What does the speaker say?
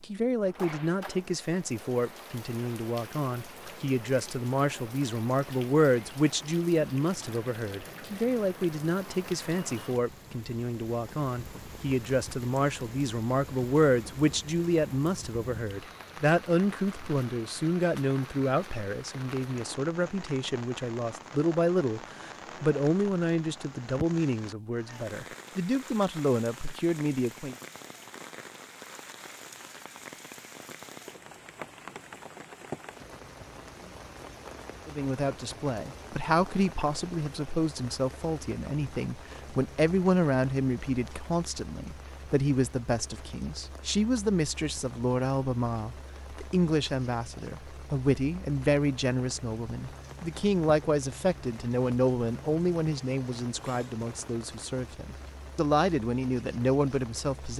He very likely did not take his fancy, for, continuing to walk on, he addressed to the marshal these remarkable words, which Juliet must have overheard. He very likely did not take his fancy, for, continuing to walk on, he addressed to the marshal these remarkable words, which Juliet must have overheard. That uncouth blunder soon got known throughout Paris, and gave me a sort of reputation which I lost little by little, but only when I understood the double meanings of words better. The Duke de Matalona procured me the acquaintance. Living without display, but how could he possibly have supposed himself faulty in anything, when everyone around him repeated constantly that he was the best of kings? She was the mistress of Lord Albemarle, the English ambassador, a witty and very generous nobleman. The king likewise affected to know a nobleman only when his name was inscribed amongst those who served him, delighted when he knew that no one but himself possessed